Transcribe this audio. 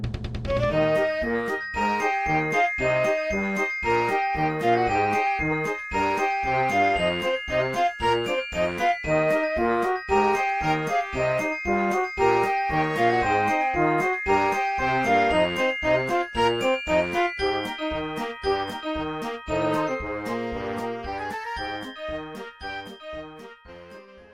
(no speech)